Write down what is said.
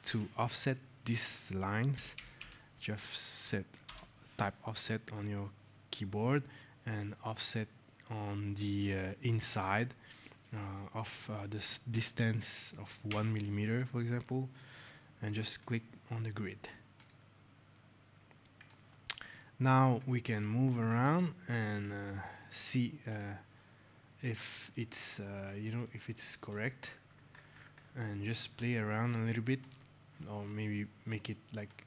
to offset these lines, just set type offset on your keyboard and offset on the inside of this distance of 1 millimeter, for example, and just click on the grid. Now we can move around and see if it's if it's correct, and just play around a little bit, or maybe make it like